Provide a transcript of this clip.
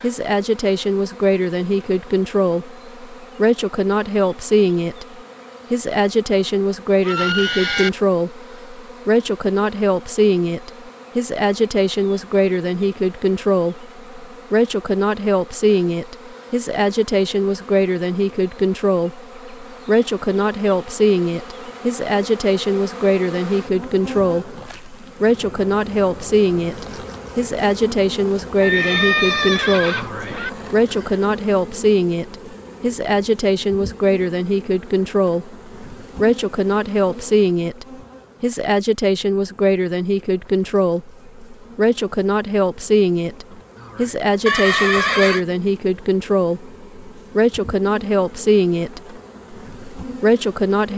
His agitation was greater than he could control. Rachel could not help seeing it. His agitation was greater than he could control. Rachel could not help seeing it. His agitation was greater than he could control. Rachel could not help seeing it. His agitation was greater than he could control. Rachel could not help seeing it. His agitation was greater than he could control. Rachel could not help seeing it. His agitation was greater than he could control. Rachel could not help seeing it. His agitation was greater than he could control. Rachel could not help seeing it. His agitation was greater than he could control. Rachel could not help seeing it. His agitation was greater than he could control. Rachel could not help seeing it. Rachel could not